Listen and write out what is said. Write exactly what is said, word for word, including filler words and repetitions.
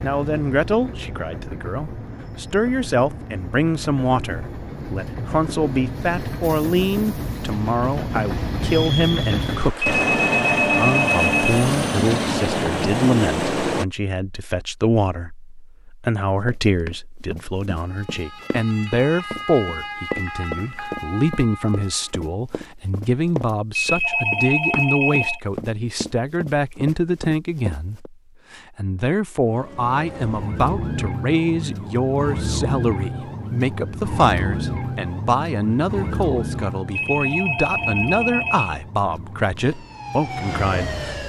"Now then, Gretel," she cried to the girl, "stir yourself and bring some water. Let Hansel be fat or lean, tomorrow I will kill him and cook him." Ah, how poor little sister did lament when she had to fetch the water, and how her tears did flow down her cheek. "And therefore," he continued, leaping from his stool and giving Bob such a dig in the waistcoat that he staggered back into the tank again, "and therefore I am about to raise your salary. Make up the fires and buy another coal scuttle before you dot another I, Bob Cratchit." "Oh," he cried,